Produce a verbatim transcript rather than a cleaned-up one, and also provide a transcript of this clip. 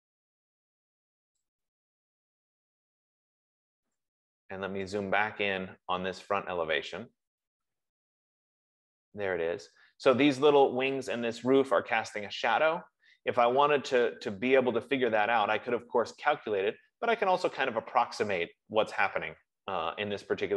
And let me zoom back in on this front elevation. There it is. So these little wings and this roof are casting a shadow. If I wanted to, to be able to figure that out, I could of course calculate it, but I can also kind of approximate what's happening uh, in this particular